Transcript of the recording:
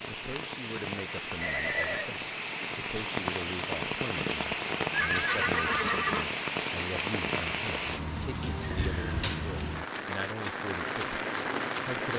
Suppose she were to make up her mind all of a sudden. Suppose she were to leave our tournament tonight, and were suddenly to say to me, I love you, I'm here, take me to the other end of the world, and I'd only 40 tickets. How could